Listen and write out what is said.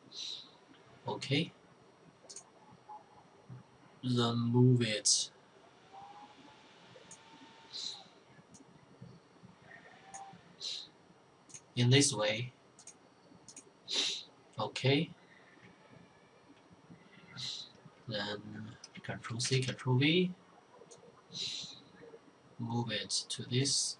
Okay. Remove it. In this way. Okay. Then Ctrl C, Ctrl V. Move it to this.